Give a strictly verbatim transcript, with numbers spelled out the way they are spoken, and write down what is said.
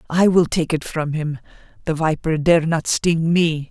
I will take it from him. The viper dare not sting me."